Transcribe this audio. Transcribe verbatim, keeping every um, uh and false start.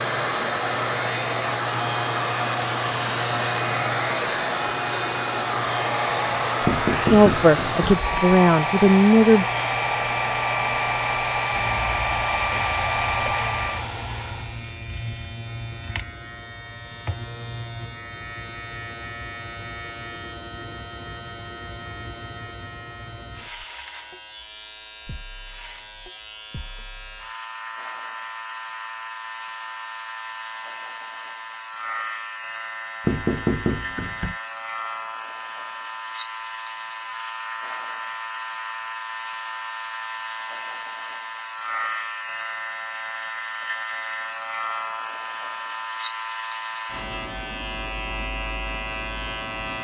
Sulfur, like it's brown with another